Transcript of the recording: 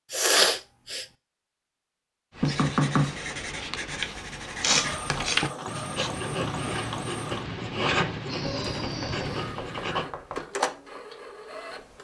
(no speech)